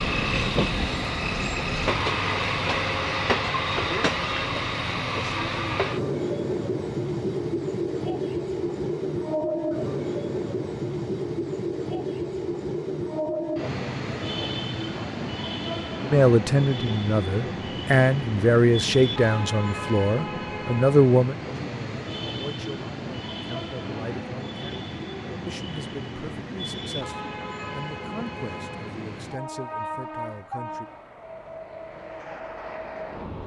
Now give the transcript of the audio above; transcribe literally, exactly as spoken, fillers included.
Male attendant in another, and in various shakedowns on the floor, another woman. More children count by the light of one candle. The mission has been perfectly successful, and the conquest of the extensive and fertile country